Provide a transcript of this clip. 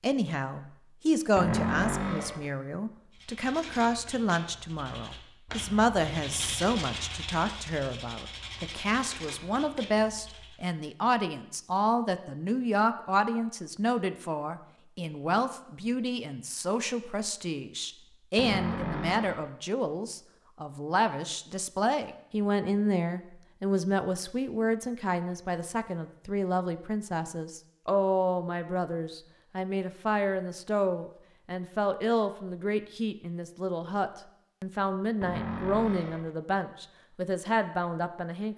Anyhow, he is going to ask Miss Muriel to come across to lunch tomorrow. His mother has so much to talk to her about. The cast was one of the best, and the audience all that the New York audience is noted for in wealth, beauty, and social prestige, and in the matter of jewels, of lavish display. He went in there and was met with sweet words and kindness by the second of the 3 lovely princesses. "Oh, my brothers, I made a fire in the stove, and fell ill from the great heat in this little hut, and found Midnight groaning under the bench, with his head bound up in a handkerchief.